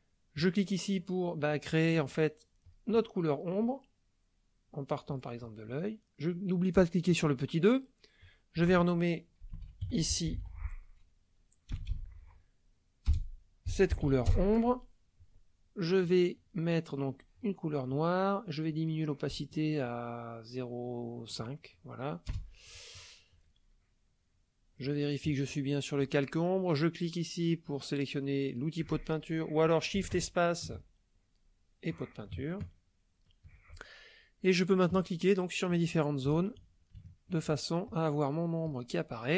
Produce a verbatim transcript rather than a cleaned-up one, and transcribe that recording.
Je clique ici pour bah, créer en fait notre couleur ombre, en partant par exemple de l'œil. Je n'oublie pas de cliquer sur le petit deux. Je vais renommer ici cette couleur ombre. Je vais mettre donc une couleur noire. Je vais diminuer l'opacité à zéro virgule cinq. Voilà. Je vérifie que je suis bien sur le calque ombre. Je clique ici pour sélectionner l'outil pot de peinture ou alors Shift espace et pot de peinture. Et je peux maintenant cliquer donc sur mes différentes zones de façon à avoir mon ombre qui apparaît.